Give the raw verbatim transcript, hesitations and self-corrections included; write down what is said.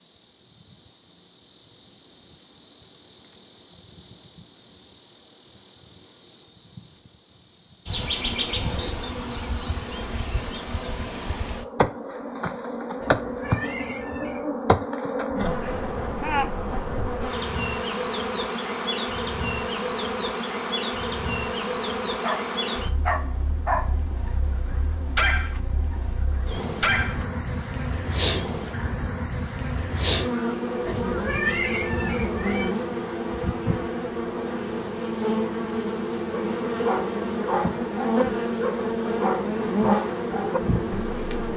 (no speech)